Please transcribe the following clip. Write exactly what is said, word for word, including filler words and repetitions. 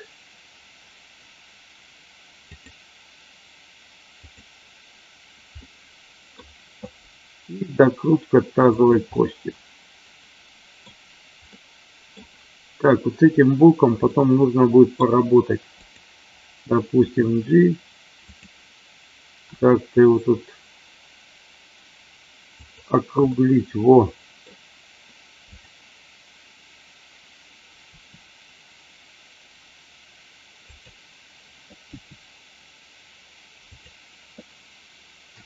И докрутка тазовой кости. Так, вот с этим боком потом нужно будет поработать. Допустим, G. Как-то его тут округлить. Во.